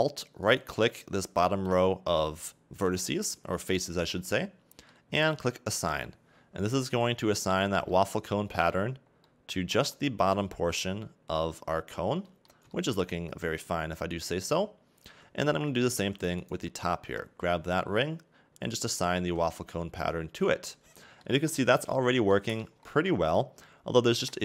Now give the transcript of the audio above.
Alt-right click this bottom row of vertices, or faces I should say, and click Assign. And this is going to assign that waffle cone pattern to just the bottom portion of our cone, which is looking very fine if I do say so. And then I'm going to do the same thing with the top here. Grab that ring and just assign the waffle cone pattern to it. And you can see that's already working pretty well, although there's just